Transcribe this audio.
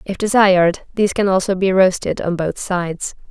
If desired, these can also be roasted on both sides.